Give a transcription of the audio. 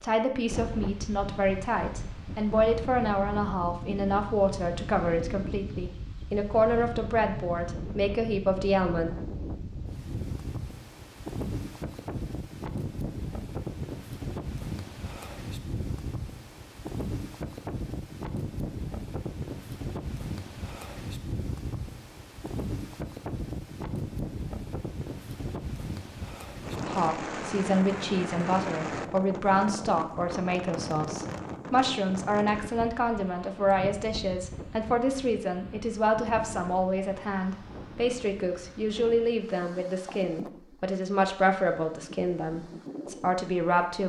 Tie the piece of meat not very tight and boil it for an hour and a half in enough water to cover it completely. In a corner of the breadboard, make a heap of the almond. Seasoned with cheese and butter, or with brown stock or tomato sauce. Mushrooms are an excellent condiment of various dishes, and for this reason it is well to have some always at hand. Pastry cooks usually leave them with the skin, but it is much preferable to skin them. Are to be rubbed too